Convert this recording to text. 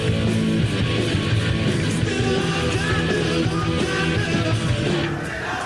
(no speech)